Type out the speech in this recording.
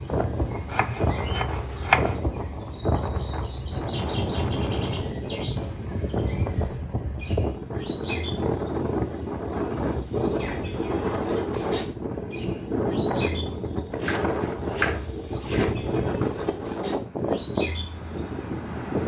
(no speech)